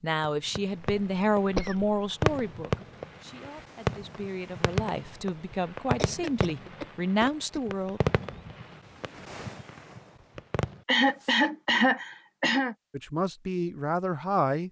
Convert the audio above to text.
Now, if she had been the heroine of a moral storybook, she ought at this period of her life to have become quite saintly, renounced the world. Which must be rather high.